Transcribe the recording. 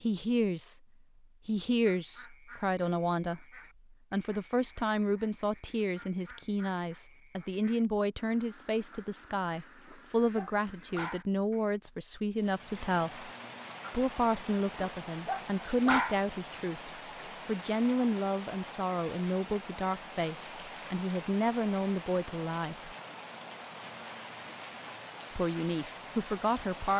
He hears, cried Onawanda. And for the first time Reuben saw tears in his keen eyes as the Indian boy turned his face to the sky, full of a gratitude that no words were sweet enough to tell. Poor Parson looked up at him and could not doubt his truth, for genuine love and sorrow ennobled the dark face, and he had never known the boy to lie. Poor Eunice, who forgot her part